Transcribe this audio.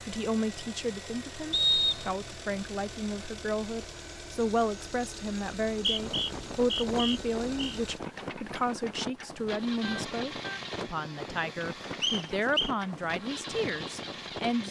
Did he only teach her to think of him? Not with the frank liking of her girlhood, so well expressed to him that very day, but with the warm feeling which could cause her cheeks to redden when he spoke? Upon the tiger, who thereupon dried his tears, and